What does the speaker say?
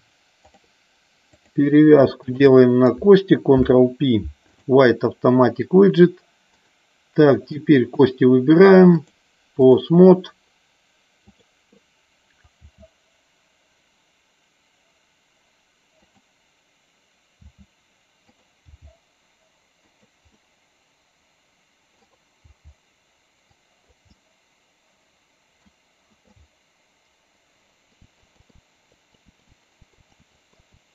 Перевязку делаем на кости. Ctrl-P. White Automatic Widget. Так, теперь кости выбираем. Close Mode.